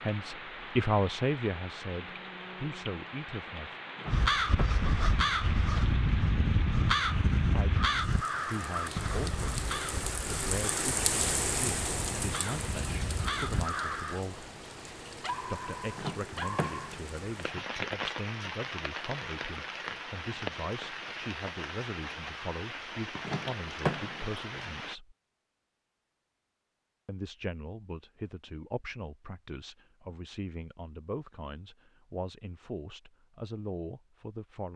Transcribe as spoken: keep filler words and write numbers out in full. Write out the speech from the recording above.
Hence, if our Saviour has said, "Whoso eateth of," like who has also the bread which is, is my flesh for the light of the world. Doctor X recommended it to her ladyship to abstain gradually from opium, and this advice she had the resolution to follow with unexhausted perseverance. And this general, but hitherto optional, practice of receiving under both kinds was enforced as a law for the following